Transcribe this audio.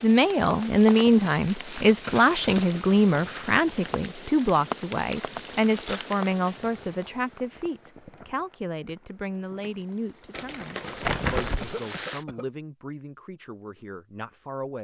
The male, in the meantime, is flashing his gleamer frantically 2 blocks away and is performing all sorts of attractive feats, calculated to bring the lady newt to terms. Like as though some living, breathing creature were here, not far away.